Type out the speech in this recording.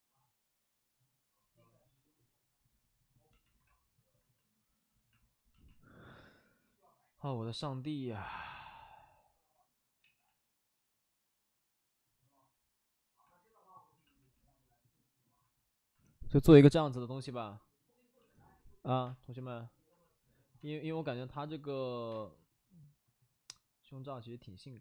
哦，我的上帝呀！就做一个这样子的东西吧。啊，同学们，因为我感觉他这个胸罩其实挺性感。